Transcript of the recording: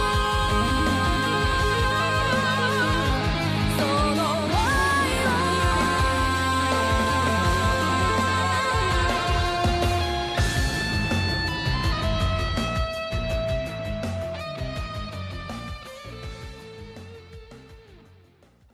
(no speech)